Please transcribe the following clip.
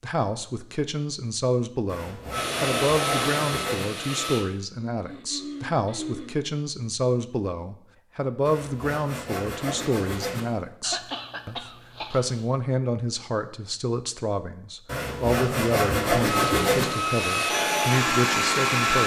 The house, with kitchens and cellars below, had above the ground floor 2 stories and attics. The house, with kitchens and cellars below, had above the ground floor 2 stories and attics. Pressing one hand on his heart to still its throbbings, while with the other he pointed to a crystal cupboard, beneath which a silken purse